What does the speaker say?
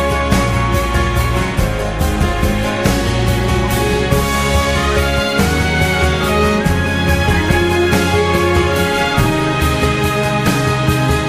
(no speech)